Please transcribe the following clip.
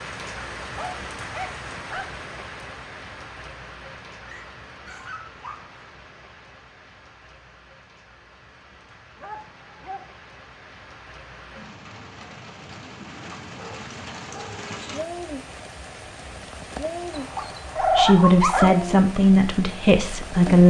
She would have said something that would hiss like a